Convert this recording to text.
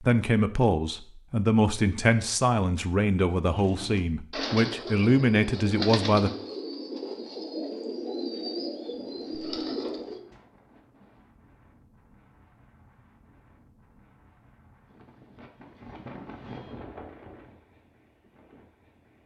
Then came a pause, and the most intense silence reigned over the whole scene, which, illuminated as it was by the